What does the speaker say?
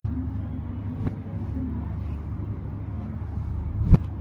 (no speech)